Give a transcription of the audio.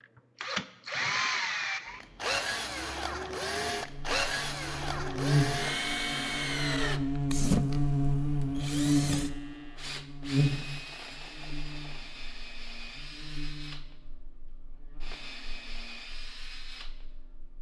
(no speech)